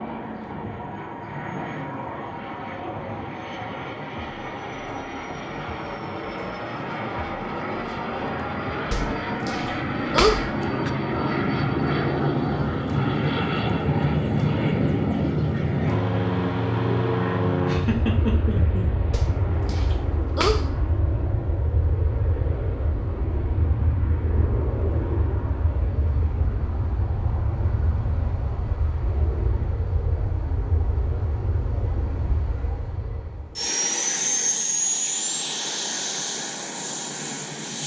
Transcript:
(no speech)